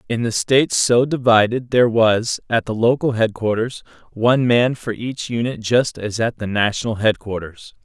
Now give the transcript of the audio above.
In the states so divided, there was, at the local headquarters, one man for each unit just as at the national headquarters.